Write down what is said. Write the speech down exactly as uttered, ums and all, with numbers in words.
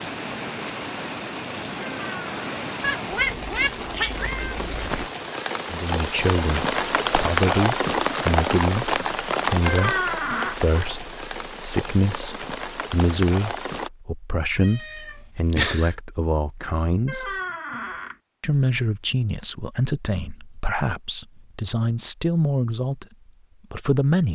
My children, poverty, nakedness, hunger, thirst, sickness, misery, oppression, and neglect of all kinds. Your measure of genius will entertain, perhaps, designs still more exalted, but for the many